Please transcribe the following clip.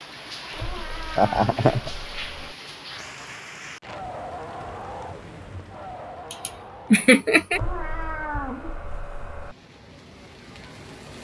(no speech)